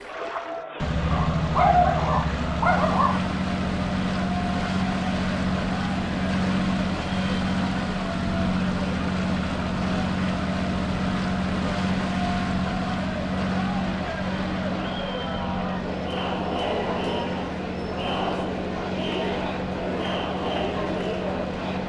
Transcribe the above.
(no speech)